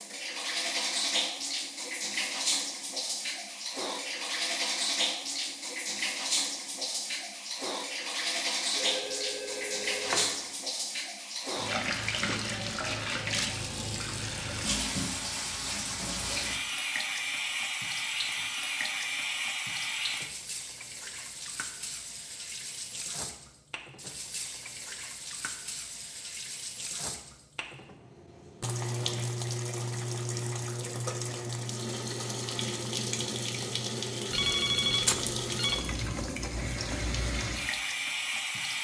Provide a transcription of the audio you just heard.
(no speech)